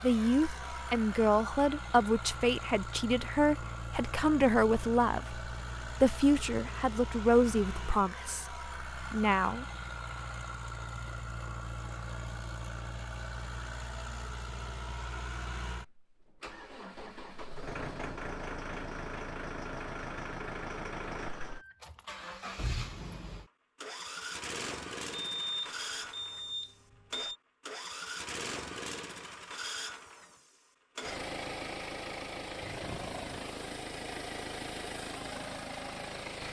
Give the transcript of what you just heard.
The youth and girlhood of which fate had cheated her had come to her with love. The future had looked rosy with promise. Now,